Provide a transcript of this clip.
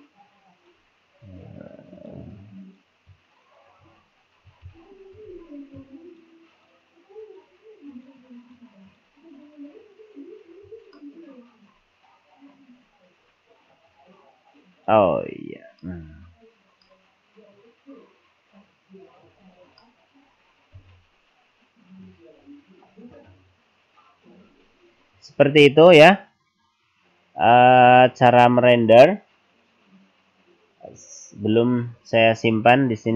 Oh iya. Seperti itu ya cara merender. Belum saya simpan di sini.